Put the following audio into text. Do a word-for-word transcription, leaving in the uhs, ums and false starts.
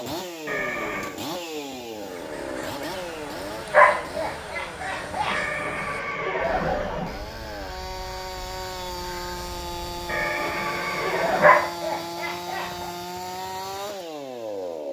(no speech)